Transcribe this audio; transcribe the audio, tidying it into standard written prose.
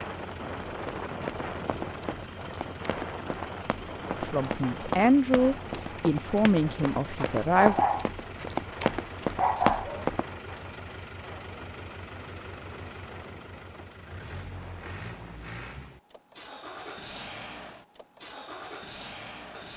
from Prince Andrew, informing him of his arrival.